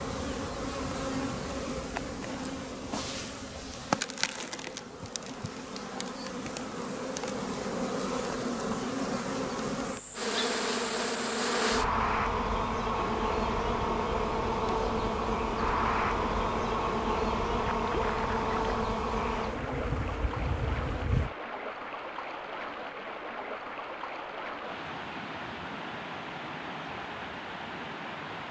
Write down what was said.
(no speech)